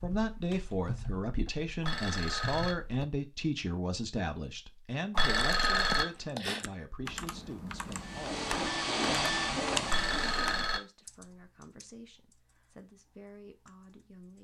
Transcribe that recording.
From that day forth, her reputation as a scholar and a teacher was established, and her lectures were attended by appreciative students from all. Deferring our conversation, said this very odd young lady.